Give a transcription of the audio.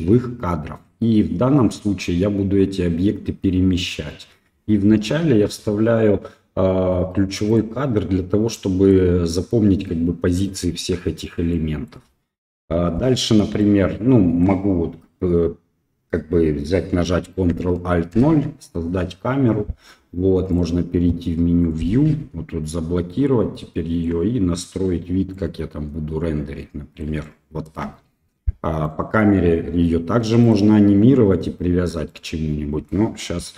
кадров. И в данном случае я буду эти объекты перемещать. И вначале я вставляю ключевой кадр для того, чтобы запомнить как бы позиции всех этих элементов. Дальше, например, могу как бы нажать Ctrl-Alt-0, создать камеру. Вот, можно перейти в меню View, вот тут заблокировать теперь ее и настроить вид, как я там буду рендерить, например, вот так. По камере ее также можно анимировать и привязать к чему-нибудь, но сейчас